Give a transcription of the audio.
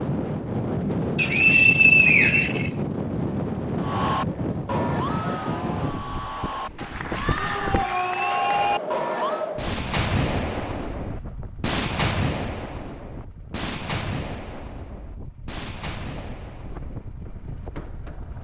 (no speech)